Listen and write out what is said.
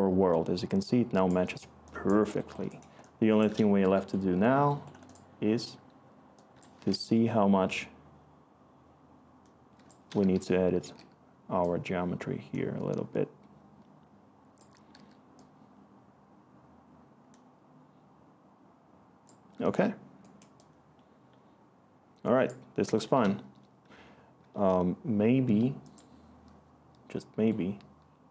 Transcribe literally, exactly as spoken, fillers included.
world. As you can see, it now matches perfectly. The only thing we left to do now is to see how much we need to edit our geometry here a little bit. Okay. All right, this looks fine. Um, maybe, just maybe,